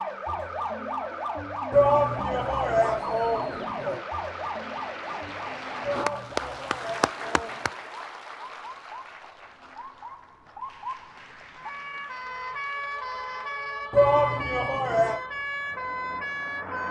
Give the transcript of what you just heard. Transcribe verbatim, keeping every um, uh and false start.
(no speech)